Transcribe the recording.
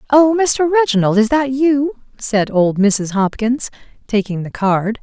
"Oh, Mr. Reginald, is that you?" said old Mrs. Hopkins, taking the card.